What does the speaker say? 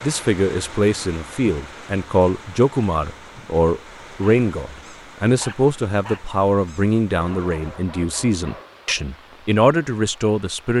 This figure is placed in a field and called Jokumar or rain god, and is supposed to have the power of bringing down the rain in due season. In order to restore the spirit